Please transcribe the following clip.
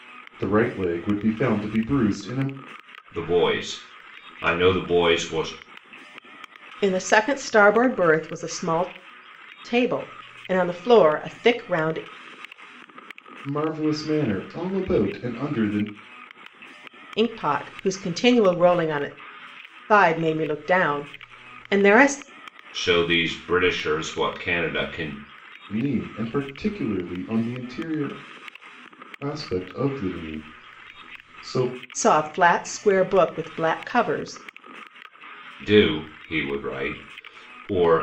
The right leg would be found to be bruised in a... The boys. I know the boys was... In the second starboard berth was a small table, and on the floor a thick, round... Marvelous manner all about and under the... ink pot, whose continual rolling on its side made me look down, and there I... Show these Britishers what Canada can... need, and particularly on the interior aspect of the need. So... Saw a flat, square book with black covers. Do, he would write, or